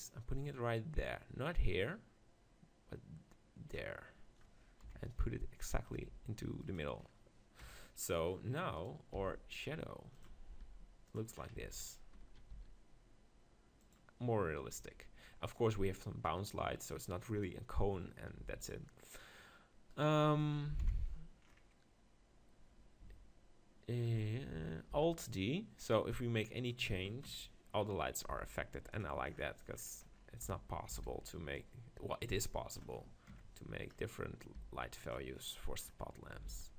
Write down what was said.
I'm putting it right there, not here, but there, and put it exactly into the middle. So now our shadow looks like this, more realistic. Of course, we have some bounce lights, so it's not really a cone, and that's it. Alt D. So if we make any change, all the lights are affected, and I like that because it's not possible to make, well, it is possible to make different light values for spot lamps.